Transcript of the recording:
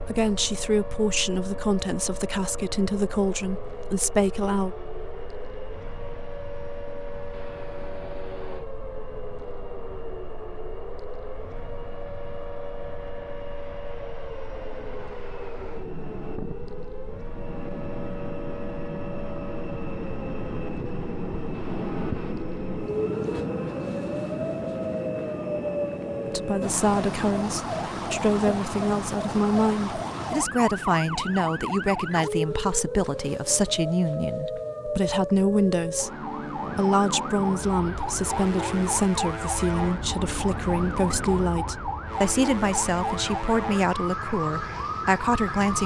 Again she threw a portion of the contents of the casket into the cauldron, and spake aloud. By the sad occurrence, which drove everything else out of my mind. It is gratifying to know that you recognize the impossibility of such a union. But it had no windows. A large bronze lamp, suspended from the center of the ceiling, shed a flickering, ghostly light. I seated myself, and she poured me out a liqueur. I caught her glancing